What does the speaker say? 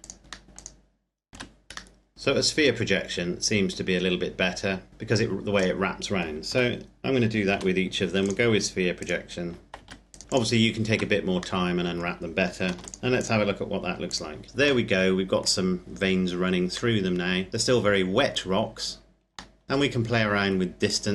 So a sphere projection seems to be a little bit better because the way it wraps around. So I'm going to do that with each of them. We'll go with sphere projection. Obviously you can take a bit more time and unwrap them better. And let's have a look at what that looks like. There we go, we've got some veins running through them now. They're still very wet rocks. And we can play around with distance.